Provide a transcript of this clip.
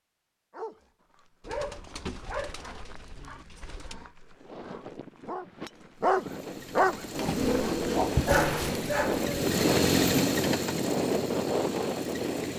(no speech)